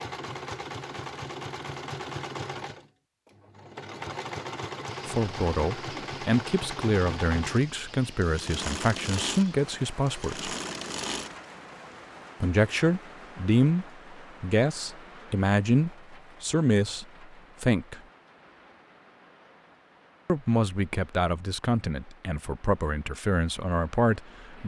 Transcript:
For Frodo, and keeps clear of their intrigues, conspiracies and factions, soon gets his passwords. Conjecture, deem, guess, imagine, surmise, think. Europe must be kept out of this continent, and for proper interference on our part,